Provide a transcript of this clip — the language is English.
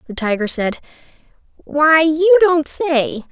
the tiger said. "Why, you don't say.